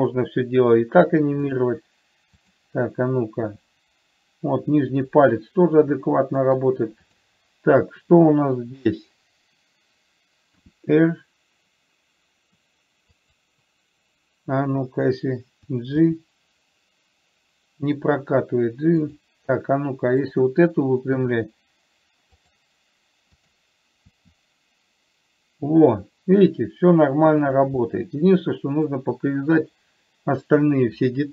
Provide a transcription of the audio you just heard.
Можно все дело и так анимировать. Так, а ну-ка. Вот нижний палец тоже адекватно работает. Так, что у нас здесь? R. А ну-ка, если G не прокатывает G. Так, а ну-ка, если вот эту выпрямлять. Во, видите, все нормально работает. Единственное, что нужно попривязать остальные все детали.